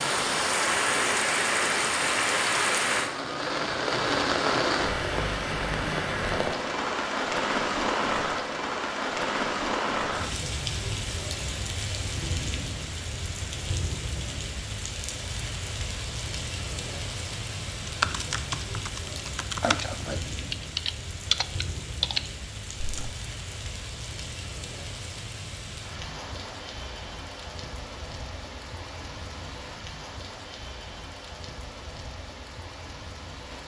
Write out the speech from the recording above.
(no speech)